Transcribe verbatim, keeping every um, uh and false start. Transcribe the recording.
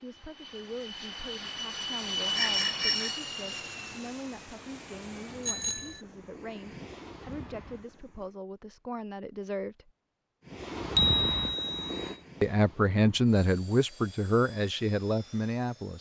He was perfectly willing to be paid to pass town and go home, but Mrs. remembering that Puffy's game usually went to pieces if it rained, had rejected this proposal with the scorn that it deserved. The apprehension that had whispered to her as she had left Minneapolis.